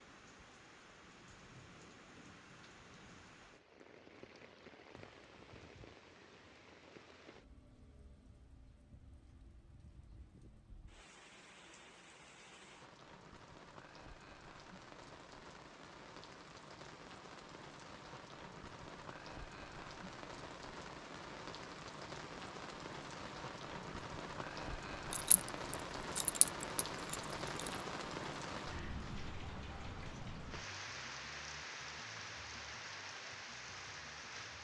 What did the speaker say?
(no speech)